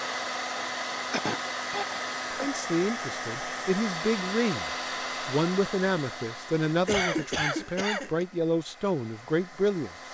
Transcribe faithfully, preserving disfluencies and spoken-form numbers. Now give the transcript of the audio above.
And stay interested in his big ring, one with an amethyst and another with a transparent bright yellow stone of great brilliance.